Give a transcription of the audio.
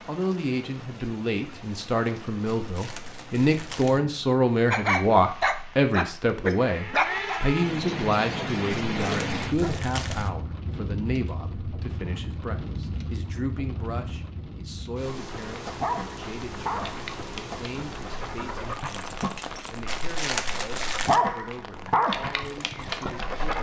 Although the agent had been late in starting from Millville, and Nick Thorne's sorrel mare had walked every step of the way, Peggy was obliged to wait in the yard a good half hour for the nabob to finish his breakfast. His drooping brush, his soiled appearance, and jaded trot proclaimed his fate impending, and the carrion crows that scampered over him already considered good